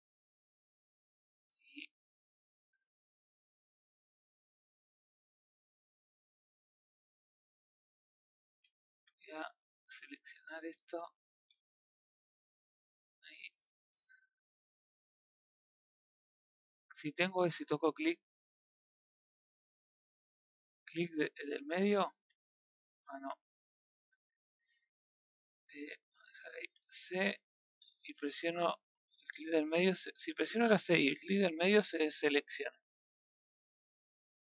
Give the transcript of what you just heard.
Sí. Voy a seleccionar esto. Ahí. Si tengo eso y toco clic del medio, no, dejar ahí C y presiono el clic del medio. Si presiono la C y el clic del medio se selecciona.